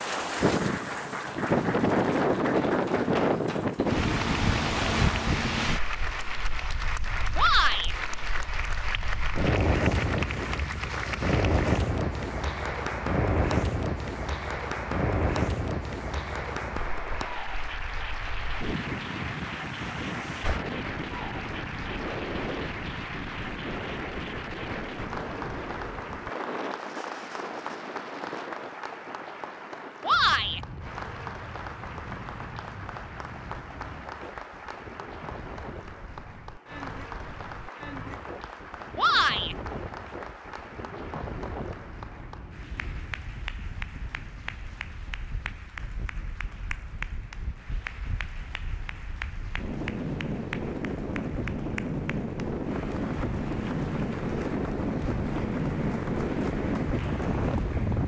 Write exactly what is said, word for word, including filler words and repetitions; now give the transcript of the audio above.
(no speech)